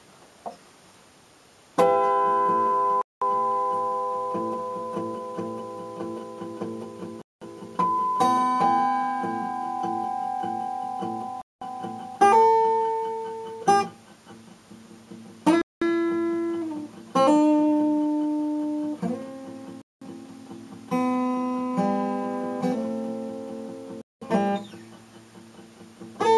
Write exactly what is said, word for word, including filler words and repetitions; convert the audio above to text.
(no speech)